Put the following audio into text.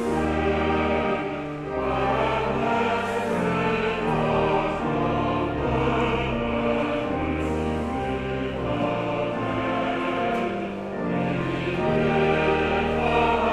(no speech)